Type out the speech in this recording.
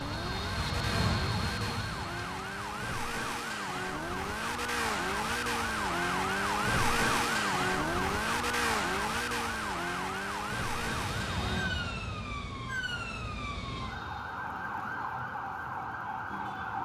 (no speech)